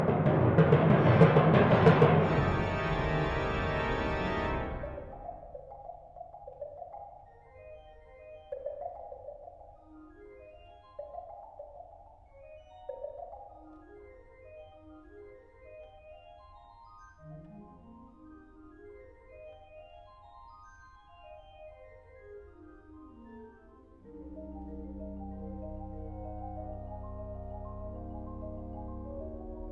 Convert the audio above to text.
(no speech)